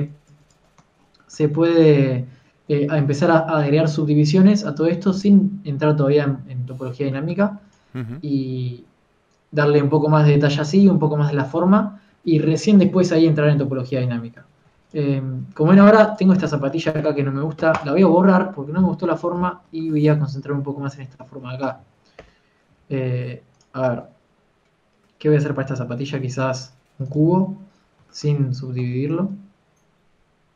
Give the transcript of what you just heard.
se puede empezar a agregar subdivisiones a todo esto sin entrar todavía en topología dinámica y darle un poco más de detalle así, un poco más de la forma, y recién después ahí entrar en topología dinámica. Como ven ahora, tengo esta zapatilla acá que no me gusta, la voy a borrar porque no me gustó la forma y voy a concentrarme un poco más en esta forma de acá. A ver, ¿qué voy a hacer para esta zapatilla? Quizás un cubo, sin subdividirlo.